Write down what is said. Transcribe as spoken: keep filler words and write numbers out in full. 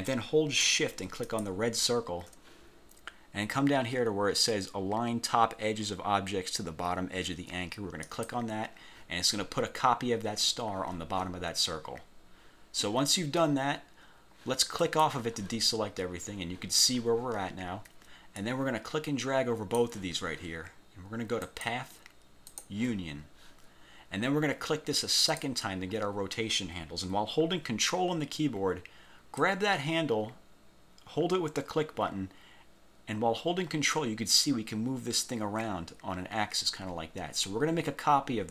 Then hold shift and click on the red circle and come down here to where it says align top edges of objects to the bottom edge of the anchor. We're going to click on that, and it's going to put a copy of that star on the bottom of that circle. So once you've done that, let's click off of it to deselect everything, and you can see where we're at now. And then we're going to click and drag over both of these right here, and we're going to go to Path Union. And then we're going to click this a second time to get our rotation handles. And while holding Control on the keyboard, grab that handle, hold it with the click button, and while holding Control, you can see we can move this thing around on an axis kind of like that. So we're going to make a copy of